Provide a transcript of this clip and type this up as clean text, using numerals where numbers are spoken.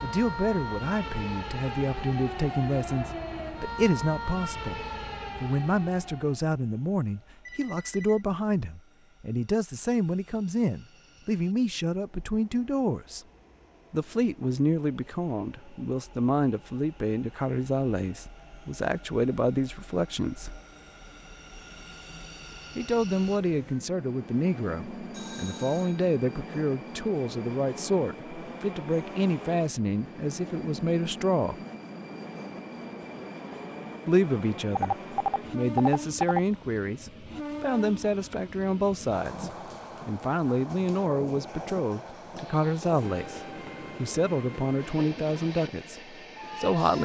A deal better would I pay you to have the opportunity of taking lessons, but it is not possible, for when my master goes out in the morning he locks the door behind him, and he does the same when he comes in, leaving me shut up between two doors." The fleet was nearly becalmed, whilst the mind of Felipe de Carrizales was actuated by these reflections. He told them what he had concerted with the negro, and the following day they procured tools of the right sort, fit to break any fastening as if it was made of straw, leave of each other, made the necessary inquiries, found them satisfactory on both sides, and finally Leonora was betrothed to Carrizales, who settled upon her 20,000 ducats, so hotly